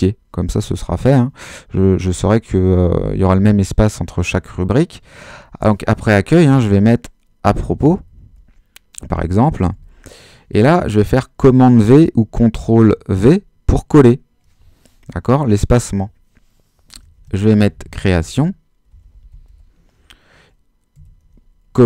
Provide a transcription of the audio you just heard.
cliquer. Comme ça, ce sera fait. Hein. Je saurai qu'il y aura le même espace entre chaque rubrique. Donc après accueil, hein, je vais mettre à propos, par exemple. Et là, je vais faire commande V ou CTRL V pour coller. D'accord, l'espacement. Je vais mettre création.